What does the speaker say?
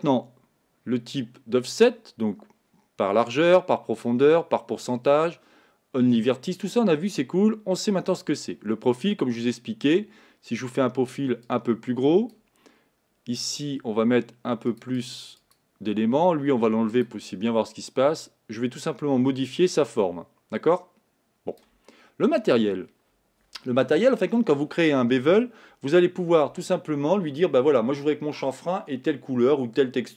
maintenant le type d'offset, donc par largeur, par profondeur, par pourcentage, only vertice, tout ça on a vu, c'est cool. On sait maintenant ce que c'est. Le profil, comme je vous ai expliqué, si je vous fais un profil un peu plus gros, ici on va mettre un peu plus d'éléments, lui on va l'enlever pour aussi bien voir ce qui se passe. Je vais tout simplement modifier sa forme, d'accord? Bon. Le matériel, en fin de compte, quand vous créez un bevel, vous allez pouvoir tout simplement lui dire, ben voilà, moi je voudrais que mon chanfrein ait telle couleur ou telle texture.